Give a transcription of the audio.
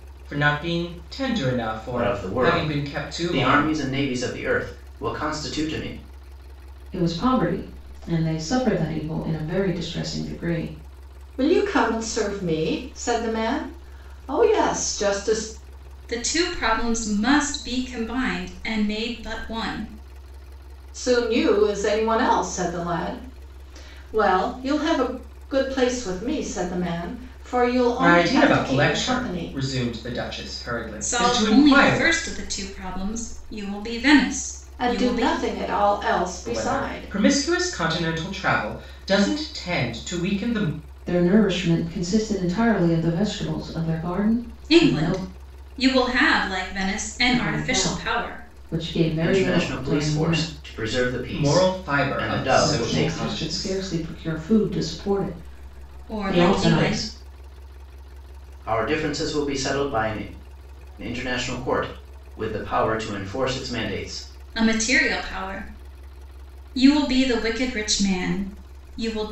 for not being tender enough or having been kept too long. The armies and navies of the earth will constitute an... It was poverty, and they suffered that evil in a very distressing degree. "Will you come and serve me?" said the man. "Oh yes, just as..." The two problems must be combined and made but one. "Soon you as anyone else," said the lad. "Well, you'll have a good place with me," said the man, "for you'll only have to keep company," resumed the Duchess hurriedly. "Solve only the first of the two problems, you will be Venice. And do nothing at all else beside." Promiscuous continental travel doesn't tend to weaken them. Their nourishment consisted entirely of the vegetables of their garden. England. You will have, like Venice, an artificial power, which gave very international police force to preserve the peace. Moral fiber and the social should scarcely procure food to support it. Or like England. Our differences will be settled by an international court with the power to enforce its mandates. A material power. You will be the wicked rich man. You will